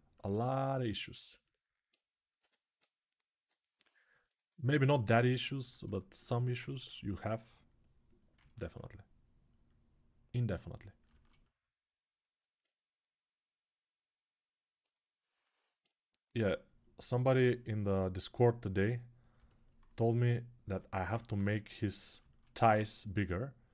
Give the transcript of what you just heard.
A lot of issues. Maybe not that issues, but some issues you have. Definitely. Indefinitely. Yeah, somebody in the Discord today told me that I have to make his thighs bigger